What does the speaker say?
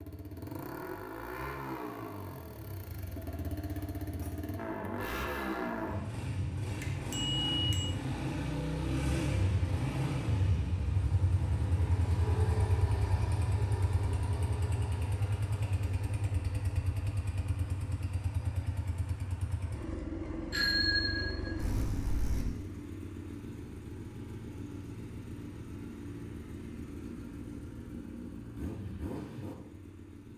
(no speech)